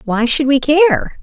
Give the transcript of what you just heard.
Why should we care?